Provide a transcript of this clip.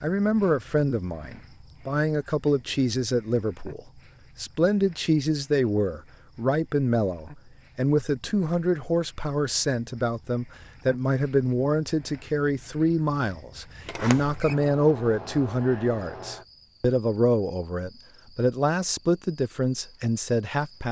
I remember a friend of mine buying a couple of cheeses at Liverpool. Splendid cheeses they were, ripe and mellow, and with a 200 horsepower scent about them that might have been warranted to carry 3 miles and knock a man over at 200 yards. Bit of a row over it, but at last split the difference and said 1/2